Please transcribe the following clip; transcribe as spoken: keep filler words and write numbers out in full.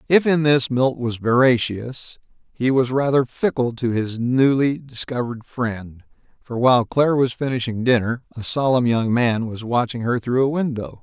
If in this Milt was veracious, he was rather fickle to his newly discovered friend, for while Claire was finishing dinner, a solemn young man was watching her through a window.